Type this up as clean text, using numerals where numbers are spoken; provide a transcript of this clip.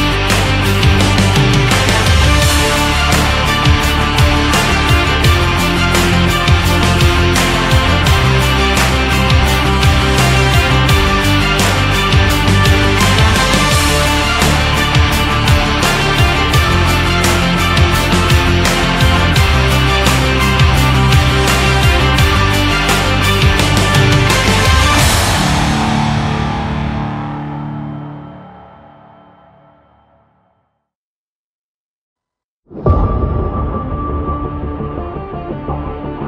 (no speech)